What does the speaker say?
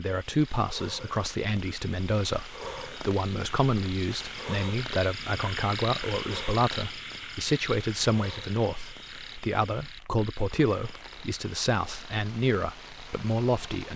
There are two passes across the Andes to Mendoza. The one most commonly used, namely that of Aconcagua or Uspallata, is situated some way to the north. The other, called the Portillo, is to the south and nearer, but more lofty